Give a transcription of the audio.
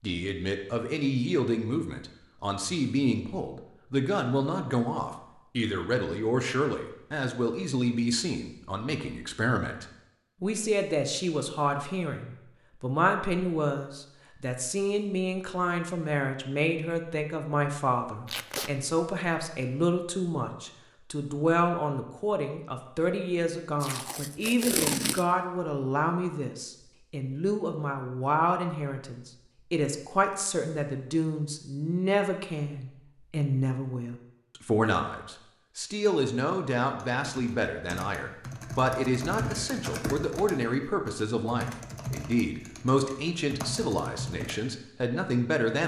D. Admit of any yielding movement. On C being pulled, the gun will not go off, either readily or surely, as will easily be seen on making experiment. We said that she was hard of hearing, but my opinion was that seeing me inclined for marriage made her think of my father, and so perhaps a little too much, to dwell on the courting of 30 years agone. But even if God would allow me this, in lieu of my wild inheritance, it is quite certain that the Doones never can and never will. 4 knives. Steel is no doubt vastly better than iron, but it is not essential for the ordinary purposes of life. Indeed, most ancient civilized nations had nothing better than